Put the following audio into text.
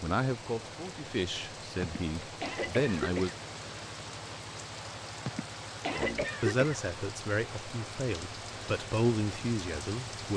"When I have caught 40 fish," said he, "then I will..." The zealous efforts very often failed, but bold enthusiasm